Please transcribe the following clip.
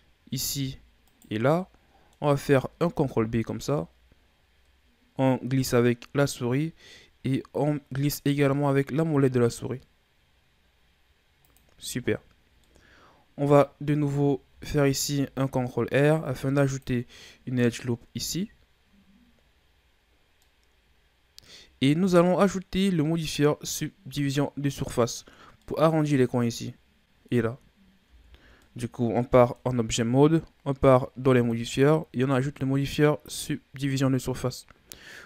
ici et là. On va faire un CTRL-B comme ça. On glisse avec la souris et on glisse également avec la molette de la souris. Super. On va de nouveau faire ici un CTRL-R afin d'ajouter une edge loop ici. Et nous allons ajouter le modifieur subdivision de surface pour arrondir les coins ici et là. Du coup, on part en objet mode, on part dans les modifieurs et on ajoute le modifieur subdivision de surface.